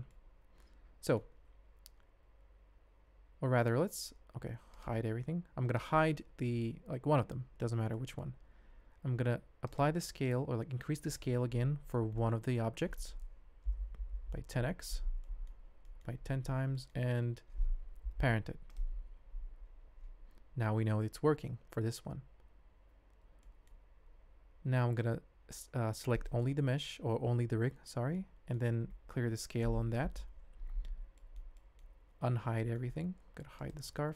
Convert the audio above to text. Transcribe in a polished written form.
So, or rather, let's, okay, hide everything. I'm going to hide the, like one of them, doesn't matter which one. I'm going to apply the scale, or like increase the scale again for one of the objects by 10x, by 10 times, and parent it. Now we know it's working for this one. Now I'm going to select only the mesh, or only the rig, sorry, and then clear the scale on that. Unhide everything. I'm going to hide the scarf.